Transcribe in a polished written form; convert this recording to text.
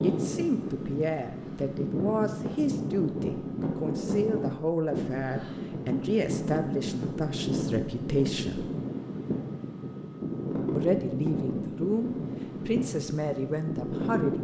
It seemed to Pierre that it was his duty to conceal the whole affair and re-establish Natasha's reputation. Already leaving the room, Princess Mary went up hurriedly